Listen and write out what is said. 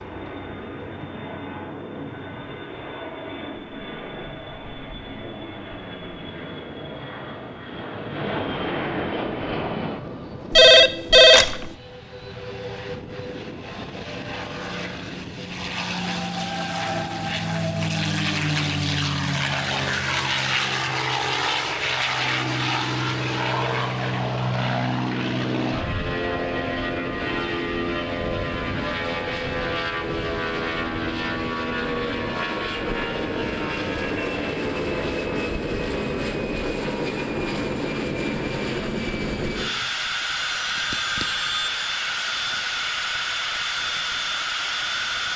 (no speech)